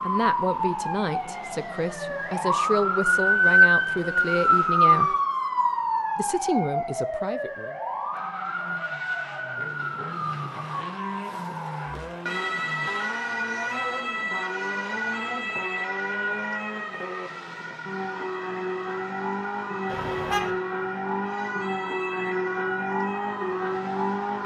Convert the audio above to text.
"And that won't be tonight," said Chris, as a shrill whistle rang out through the clear evening air. The sitting room is a private room.